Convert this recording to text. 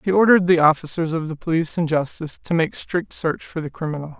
He ordered the officers of the police and justice to make strict search for the criminal.